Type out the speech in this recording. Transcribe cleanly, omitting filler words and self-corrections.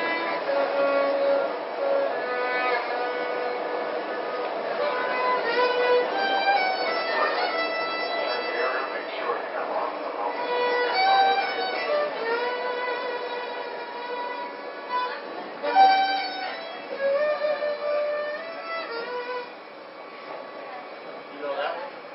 (no speech)